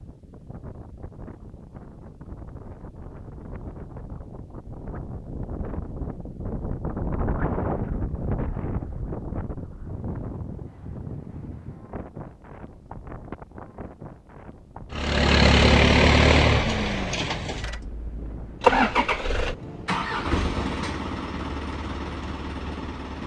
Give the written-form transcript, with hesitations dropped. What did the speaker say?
(no speech)